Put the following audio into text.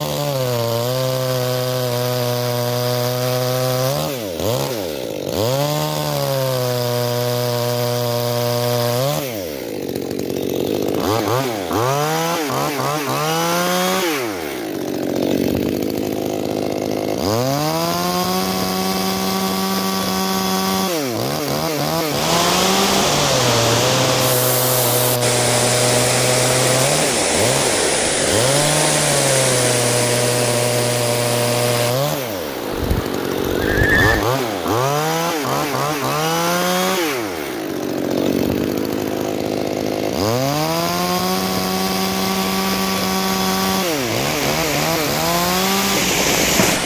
(no speech)